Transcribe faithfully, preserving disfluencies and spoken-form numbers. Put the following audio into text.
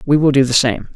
we will do the same.